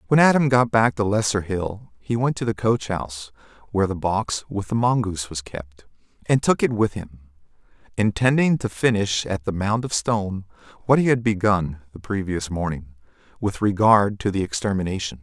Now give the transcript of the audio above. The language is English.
When Adam got back to Lesser Hill, he went to the coach house, where the box with the mongoose was kept, and took it with him, intending to finish at the mound of stone what he had begun the previous morning, with regard to the extermination.